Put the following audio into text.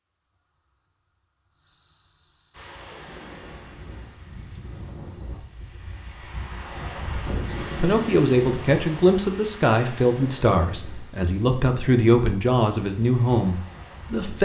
Pinocchio was able to catch a glimpse of the sky filled with stars as he looked up through the open jaws of his new home. The